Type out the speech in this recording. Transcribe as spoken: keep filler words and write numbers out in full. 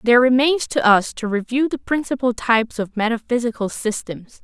There remains to us to review the principal types of metaphysical systems.